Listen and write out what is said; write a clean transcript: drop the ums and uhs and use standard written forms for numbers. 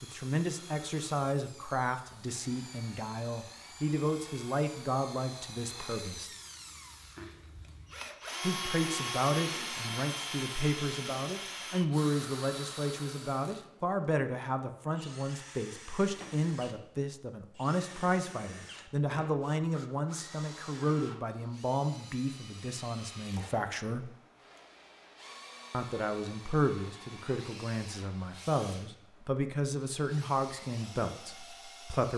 With tremendous exercise of craft, deceit, and guile, he devotes his life godlike to this purpose. He prates about it, and writes through the papers about it, and worries the legislatures about it. Far better to have the front of one's face pushed in by the fist of an honest prizefighter than to have the lining of one's stomach corroded by the embalmed beef of a dishonest manufacturer. Not that I was impervious to the critical glances of my fellows, but because of a certain hog-skinned belt, plethora